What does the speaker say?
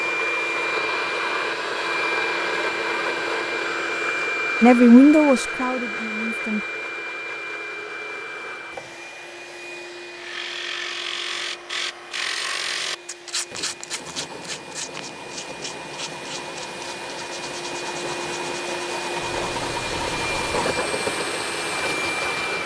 And every window was crowded in an instant.